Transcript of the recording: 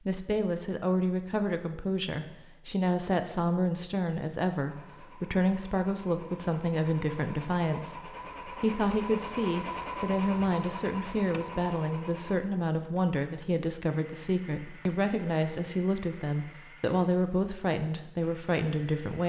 Miss Bayliss had already recovered her composure. She now sat sombre and stern as ever, returning Spargo's look with something of indifferent defiance. He thought he could see that in her mind a certain fear was battling with a certain amount of wonder that he had discovered the secret. He recognized as he looked at them that while they were both frightened, they were frightened in different ways.